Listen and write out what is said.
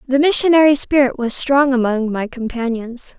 The missionary spirit was strong among my companions.